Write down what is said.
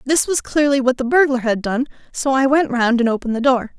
This was clearly what the burglar had done, so I went round and opened the door.